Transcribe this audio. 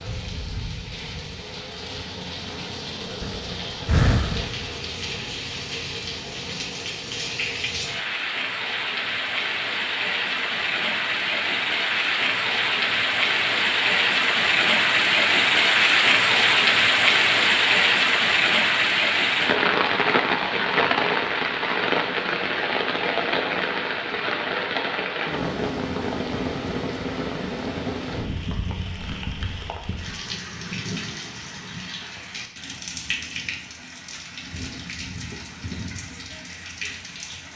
(no speech)